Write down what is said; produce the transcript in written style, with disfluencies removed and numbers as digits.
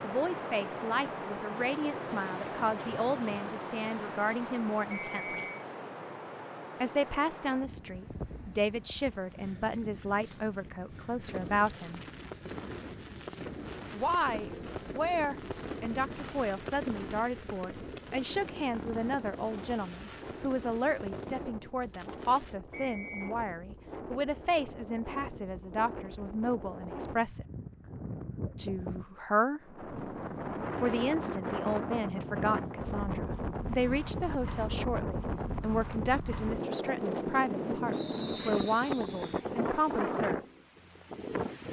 The boy's face lighted with a radiant smile that caused the old man to stand regarding him more intently. As they passed down the street, David shivered and buttoned his light overcoat closer about him. "Why? Where?" and Dr. Hoyle suddenly darted forward and shook hands with another old gentleman, who was alertly stepping toward them, also thin and wiry, but with a face as impassive as the doctor's was mobile and expressive. "To her?" For the instant the old man had forgotten Cassandra. They reached the hotel shortly and were conducted to Mr. Stretton's private apartment, where wine was ordered and promptly served.